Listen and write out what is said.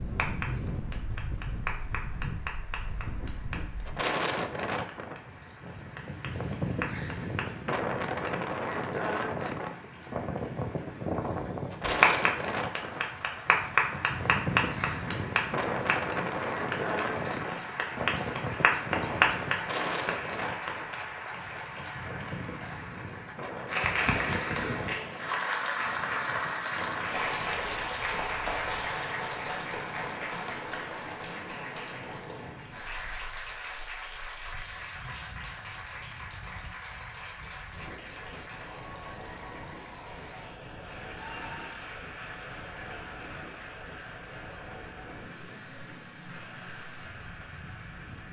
Dogs. Dogs.